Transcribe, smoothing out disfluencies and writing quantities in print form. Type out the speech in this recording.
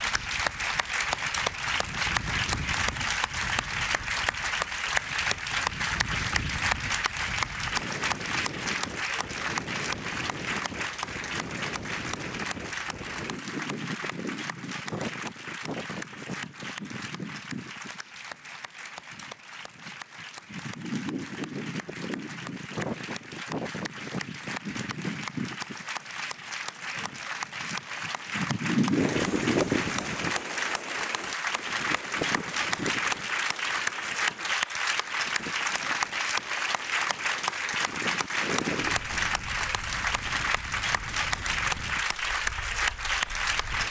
(no speech)